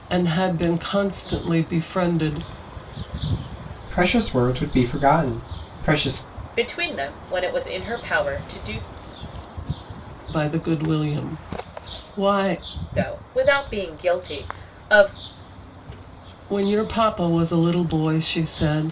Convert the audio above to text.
and had been constantly befriended. Precious words would be forgotten. Precious between them when it was in her power to do by the good William. Why, though, without being guilty of... When your papa was a little boy, she said,